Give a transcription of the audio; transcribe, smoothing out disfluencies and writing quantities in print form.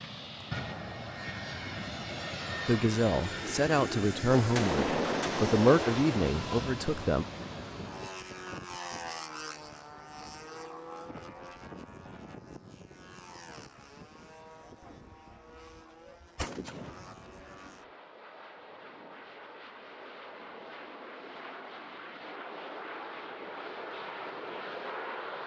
The gazelle set out to return homeward, but the murk of evening overtook them.